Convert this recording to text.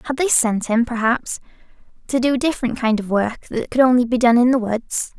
Had they sent him, perhaps, to do a different kind of work that could only be done in the woods?